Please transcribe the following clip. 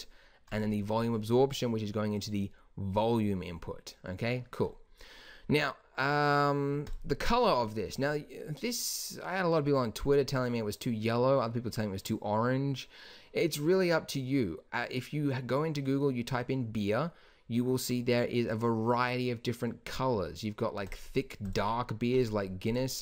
and then the volume absorption, which is going into the volume input. Okay, cool. Now, the color of this. Now, this, I had a lot of people on Twitter telling me it was too yellow, other people telling me it was too orange. It's really up to you. If you go into Google, you type in beer, you will see there is a variety of different colors. You've got like thick, dark beers like Guinness.